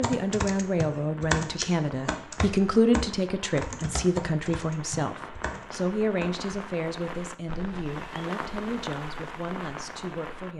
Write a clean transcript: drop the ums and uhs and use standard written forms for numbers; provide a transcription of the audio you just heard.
The Underground Railroad running to Canada, he concluded to take a trip and see the country for himself. So he arranged his affairs with this end in view and left Henry Jones with one less to work for him.